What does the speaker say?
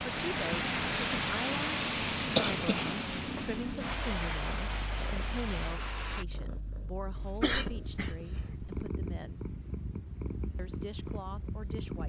For Chico, it's an eyelash, eyebrow, trimmings of fingernails, and toenails patient. Bore a hole in the beech tree and put them in. There's dishcloth or dish